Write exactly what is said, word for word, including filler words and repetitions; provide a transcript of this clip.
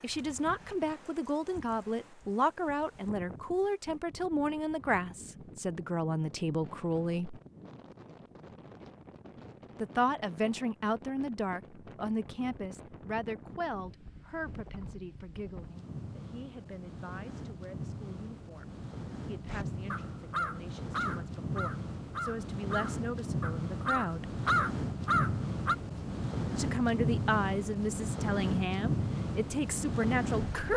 If she does not come back with the golden goblet, lock her out and let her cool her temper till morning on the grass," said the girl on the table cruelly. The thought of venturing out there in the dark on the campus rather quelled her propensity for giggling. He had been advised to wear the school uniform. He had passed the entrance examinations two months before, so as to be less noticeable in the crowd. To come under the eyes of Missus Tellingham, it takes supernatural courage.